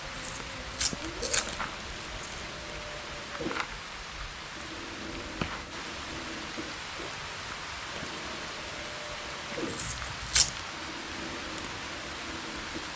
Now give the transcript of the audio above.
(no speech)